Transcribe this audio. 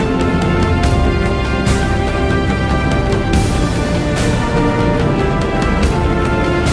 (no speech)